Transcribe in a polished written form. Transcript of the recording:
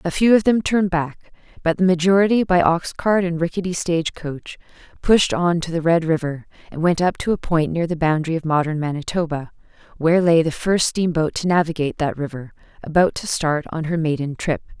A few of them turned back, but the majority, by ox cart and rickety stagecoach, pushed on to the Red River and went up to a point near the boundary of modern Manitoba, where lay the first steamboat to navigate that river, about to start on her maiden trip.